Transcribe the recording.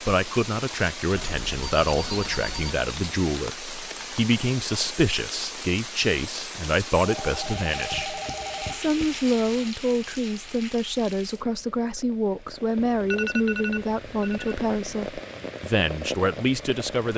But I could not attract your attention without also attracting that of the jeweler. He became suspicious, gave chase, and I thought it best to vanish. The sun was low, and tall trees sent their shadows across the grassy walks where Mary was moving without bonnet or parasol. Venged, or at least to discover